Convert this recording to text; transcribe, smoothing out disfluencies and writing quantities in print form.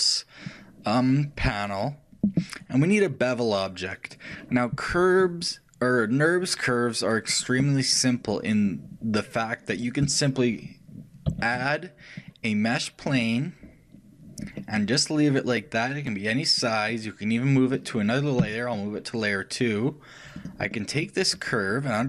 parts panel, and we need a bevel object. Now NURBS curves are extremely simple in the fact that you can simply add a mesh plane and just leave it like that. It can be any size. You can even move it to another layer. I'll move it to layer 2. I can take this curve and